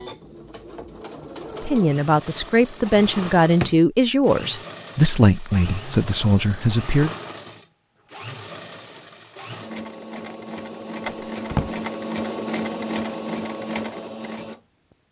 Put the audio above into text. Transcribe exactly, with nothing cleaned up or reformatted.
Opinion about the scrape the bench have got into is yours. This light, lady, said the soldier, has appeared.